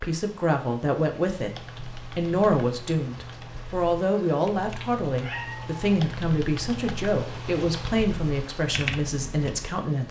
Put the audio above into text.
piece of gravel that went with it, and Nora was doomed, for although we all laughed heartily, the thing had come to be such a joke, it was plain from the expression of Mrs. Innit's countenance